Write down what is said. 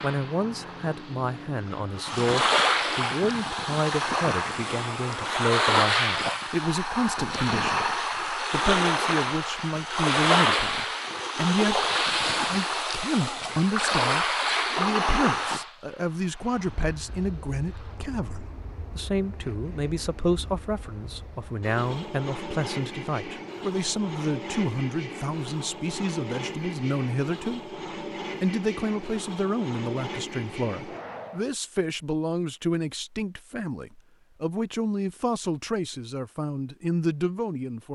When I once had my hand on his door, the warm tide of courage began again to flow from my heart. It was a constant condition, the permanency of which might be relied upon, and yet I cannot understand the appearance of these quadrupeds in a granite cavern. The same, too, may be supposed of reference, of renown, and of pleasant delight. Were they some of the 200,000 species of vegetables known hitherto? And did they claim a place of their own in the lacustrine flora? This fish belongs to an extinct family, of which only fossil traces are found in the Devonian formation.